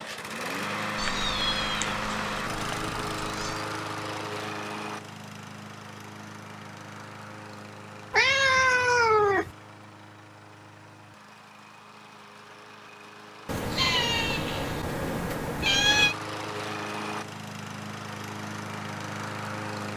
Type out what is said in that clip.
(no speech)